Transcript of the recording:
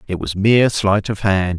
It was mere sleight of hand.